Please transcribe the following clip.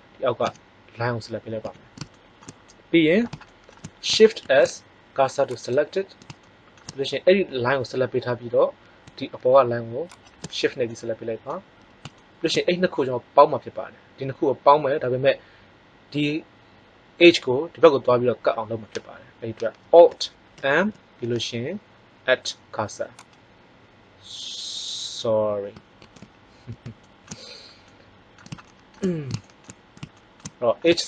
တယောက်က line ကို select ပေးလိုက်ပါမယ်ပြီးရင် shift s cursor to selected ဆိုလို့ရှိရင်အဲ့ဒီ line ကို select ပေးထားပြီးတော့ဒီအပေါ်က line ကို shift နဲ့ပြီး select ပေးလိုက်ပါလို့ရှိရင်အဲ့နှစ်ခုကျွန်တော်ပေါင်းမှာဖြစ်ပါတယ်ဒီနှစ်ခုကိုပေါင်းမယ်ဒါပေမဲ့ဒီ h ကိုဒီဘက်ကိုသွားပြီးတော့ cut အောင်လုပ်မှာဖြစ်ပါတယ်အဲ့ဒီအတွက် alt m ပြီးလို့ရှိရင် at cursor sorry တော့ h